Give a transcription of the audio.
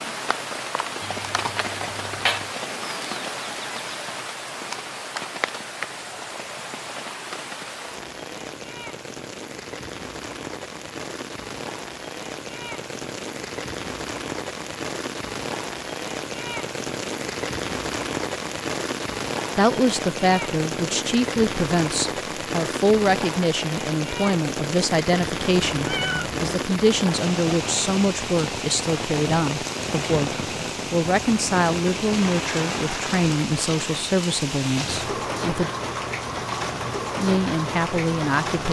Doubtless the factor which chiefly prevents our full recognition and employment of this identification is the conditions under which so much work is still carried on. The board will reconcile liberal nurture with training in social serviceableness, with a and happily and occupation